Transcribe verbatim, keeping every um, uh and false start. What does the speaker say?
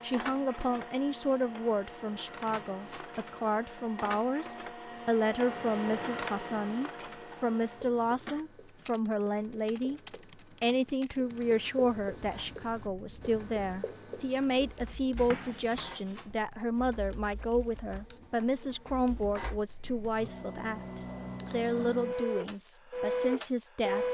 She hung upon any sort of word from Chicago, a card from Bowers, a letter from Missus Hassani, from Mister Lawson, from her landlady, anything to reassure her that Chicago was still there. Thea made a feeble suggestion that her mother might go with her, but Missus Kronborg was too wise for that. Their little doings, but since his death,